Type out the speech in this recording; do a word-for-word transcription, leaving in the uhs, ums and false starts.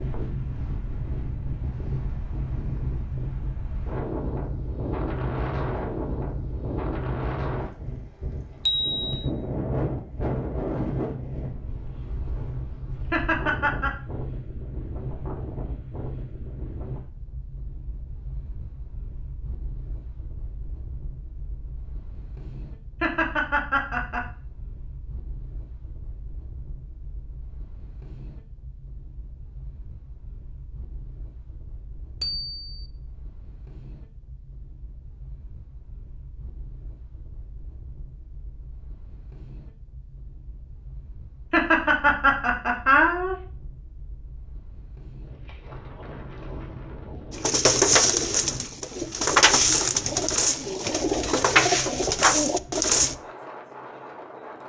(no speech)